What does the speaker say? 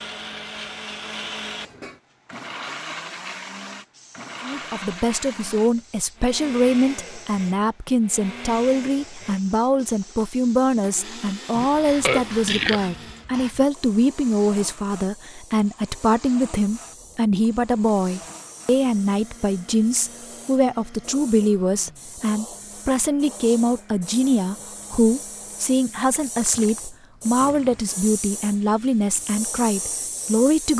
Of the best of his own, a special raiment and napkins and towelry and bowls and perfume burners and all else that was required. And he fell to weeping over his father and at parting with him, and he but a boy. Day and Night by jinns who were of the true believers, and presently came out a jinniyah who, seeing Hasan asleep, marvelled at his beauty and loveliness and cried, "Glory to